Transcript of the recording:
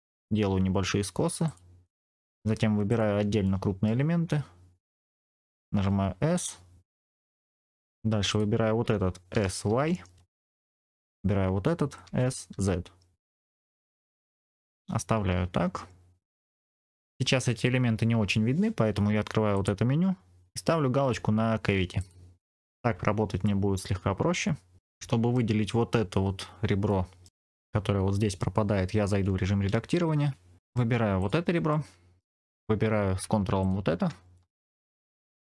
Делаю небольшие скосы. Затем выбираю отдельно крупные элементы. Нажимаю S. Дальше выбираю вот этот SY. Выбираю вот этот SZ. Оставляю так. Сейчас эти элементы не очень видны, поэтому я открываю вот это меню и ставлю галочку на Cavity. Так работать мне будет слегка проще. Чтобы выделить вот это вот ребро, которое вот здесь пропадает, я зайду в режим редактирования. Выбираю вот это ребро. Выбираю с Ctrl вот это.